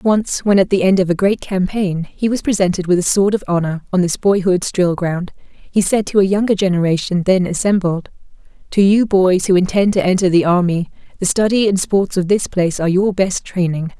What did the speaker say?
Once, when at the end of a great campaign, he was presented with a sword of honor on this boyhood's drill ground, he said to a younger generation then assembled, "To you boys who intend to enter the army, the study and sports of this place are your best training.